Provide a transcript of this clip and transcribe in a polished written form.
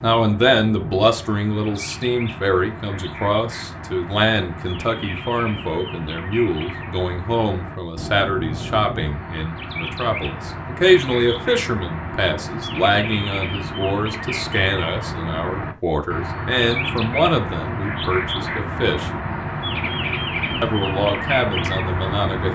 Now and then, the blustering little steam ferry comes across to land Kentucky farm folk and their mules going home from a Saturday's shopping in Metropolis. Occasionally, a fisherman passes, lagging on his oars to scan us and our quarters, and from one of them we purchased a fish. Several log cabins on the Monongahela